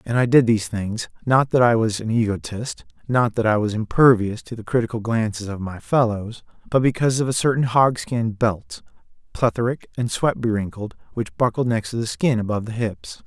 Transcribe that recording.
And I did these things, not that I was an egotist, not that I was impervious to the critical glances of my fellows, but because of a certain hog-skinned belt, plethoric and sweat-bewrinkled, which buckled next to the skin above the hips.